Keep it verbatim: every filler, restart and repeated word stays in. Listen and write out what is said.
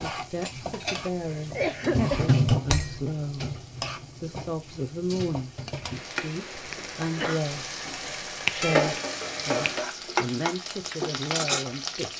Get the bearers gentle and slow, the sobs of the mourner, deep and low, share and then tittered and low and thick